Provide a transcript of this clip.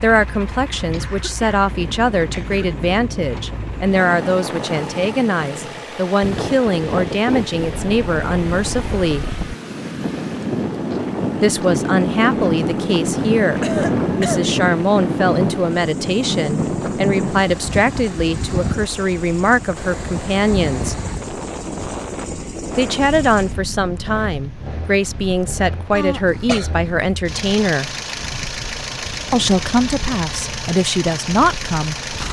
There are complexions which set off each other to great advantage, and there are those which antagonize, the one killing or damaging its neighbor unmercifully. This was unhappily the case here. Mrs. Charmont fell into a meditation, and replied abstractedly to a cursory remark of her companion's. They chatted on for some time, Grace being set quite at her ease by her entertainer. All shall come to pass, and if she does not come,